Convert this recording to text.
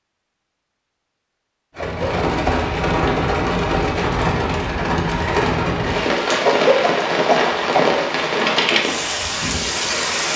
(no speech)